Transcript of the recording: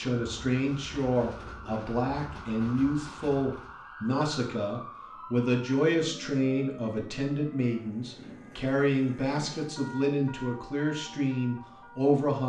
showed a strange shore of black and youthful Nausicaa, with a joyous train of attendant maidens carrying baskets of linen to a clear stream overhung